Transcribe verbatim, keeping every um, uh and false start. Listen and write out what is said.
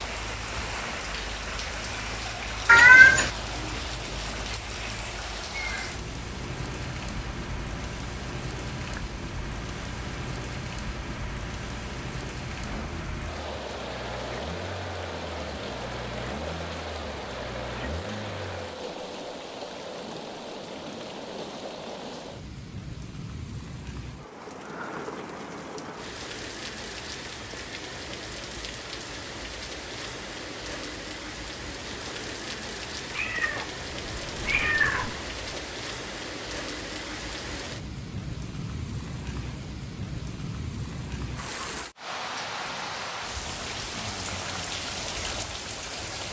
(no speech)